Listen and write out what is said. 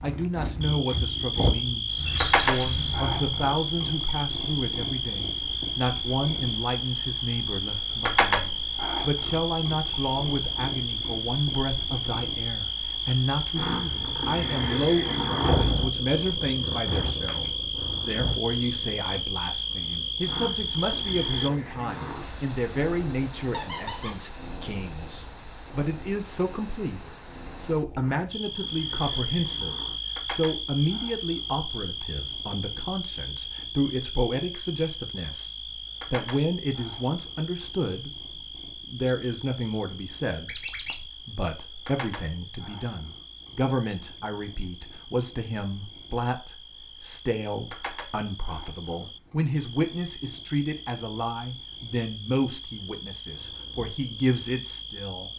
I do not know what the struggle means, for of the thousands who pass through it every day, not one enlightens his neighbor left behind. But shall I not long with agony for one breath of thy air, and not receive it? I am low in your eyes, which measure things by their shell. Therefore you say I blaspheme. His subjects must be of his own kind, in their very nature and essence, kings. But it is so complete, so imaginatively comprehensive, so immediately operative on the conscience through its poetic suggestiveness, that when it is once understood, there is nothing more to be said, but everything to be done. Government, I repeat, was to him flat, stale, unprofitable. When his witness is treated as a lie, then most he witnesses, for he gives it still.